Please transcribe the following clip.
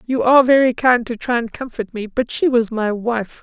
You are very kind to try and comfort me, but she was my wife.